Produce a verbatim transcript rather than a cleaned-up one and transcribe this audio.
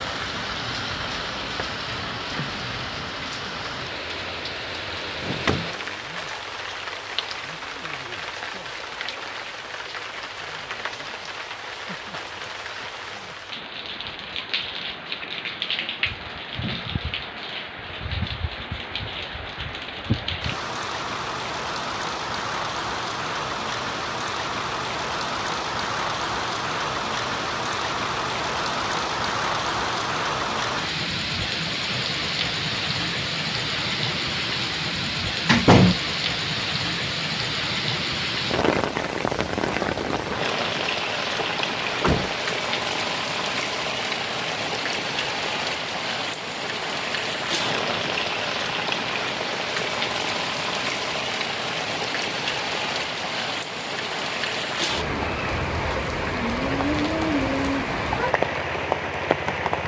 (no speech)